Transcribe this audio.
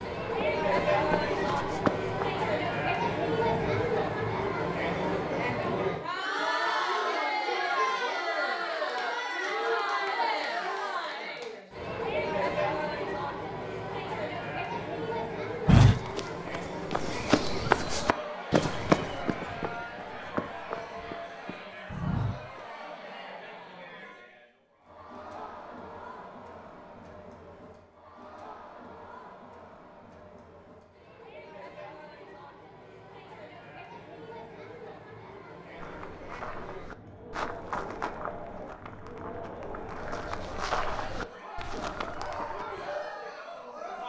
(no speech)